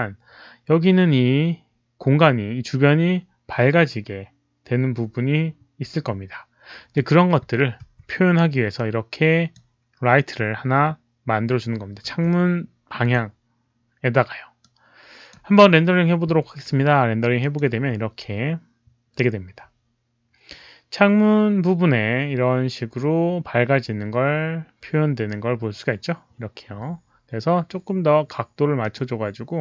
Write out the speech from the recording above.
여기는 이 공간이, 이 주변이 밝아지게 되는 부분이 있을 겁니다. 그런 것들을 표현하기 위해서 이렇게 라이트를 하나 만들어 주는 겁니다. 창문 방향에다가요. 한번 렌더링 해보도록 하겠습니다. 렌더링 해보게 되면 이렇게 되게 됩니다. 창문 부분에 이런 식으로 밝아지는 걸, 표현되는 걸 볼 수가 있죠. 이렇게요. 그래서 조금 더 각도를 맞춰줘 가지고